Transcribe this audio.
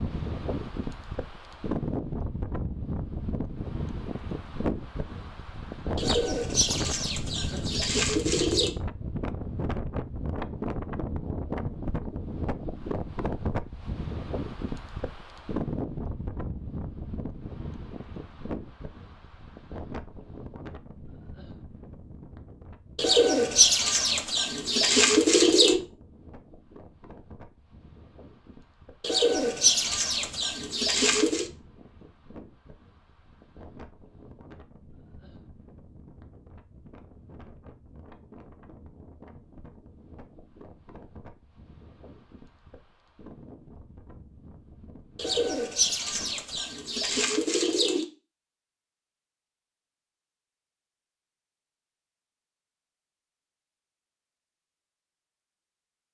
(no speech)